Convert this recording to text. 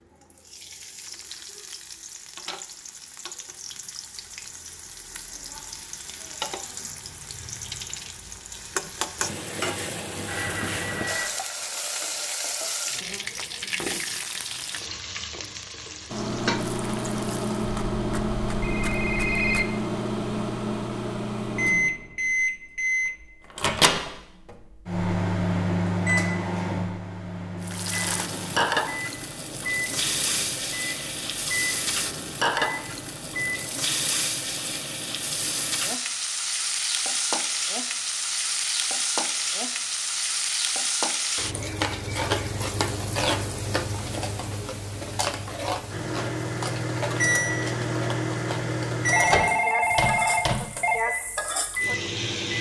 (no speech)